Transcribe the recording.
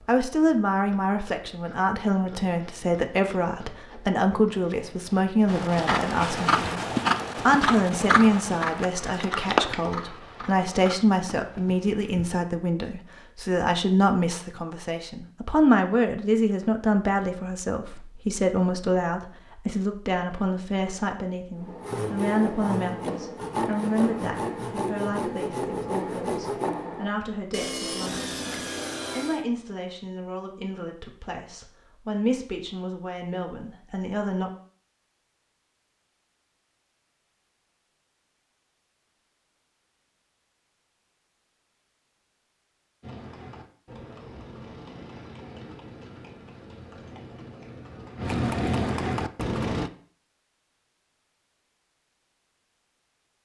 I was still admiring my reflection when Aunt Helen returned to say that Everard and Uncle Julius were smoking on the veranda and asking me. Aunt Helen sent me inside lest I should catch cold, and I stationed myself immediately inside the window so that I should not miss the conversation. "Upon my word, Lizzie has not done badly for herself," he said almost aloud, as he looked down upon the fair sight beneath him, and round upon the mountains, and remembered that, with her like leaf, it was all hers, and after her death was mine. When my installation in the role of invalid took place, one Miss Beecham was away in Melbourne, and the other not.